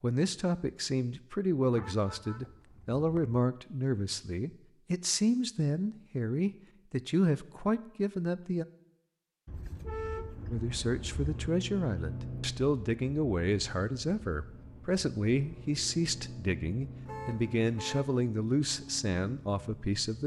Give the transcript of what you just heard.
When this topic seemed pretty well exhausted, Ella remarked nervously, "It seems then, Harry, that you have quite given up the further search for the treasure island." Still digging away as hard as ever. Presently he ceased digging and began shoveling the loose sand off a piece of the